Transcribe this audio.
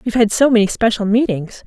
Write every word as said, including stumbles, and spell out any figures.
We've had so many special meetings.